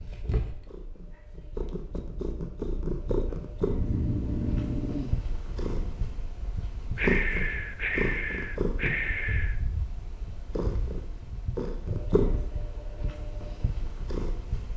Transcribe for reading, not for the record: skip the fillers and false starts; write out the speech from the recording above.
(no speech)